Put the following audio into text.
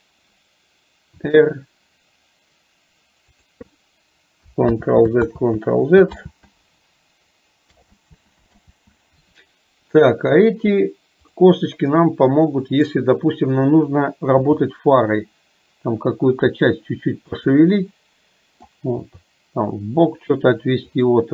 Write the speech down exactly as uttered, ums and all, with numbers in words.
R, Ctrl-Z, Ctrl-Z. Так, а эти косточки нам помогут, если, допустим, нам нужно работать фарой. Там какую-то часть чуть-чуть пошевелить. Вот. Там в бок что-то отвести. Вот.